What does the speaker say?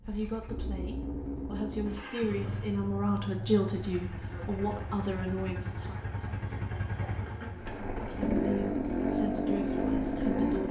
Have you got the plague? Or has your mysterious inamorata jilted you? Or what other annoyance has happened? Sent adrift by his tender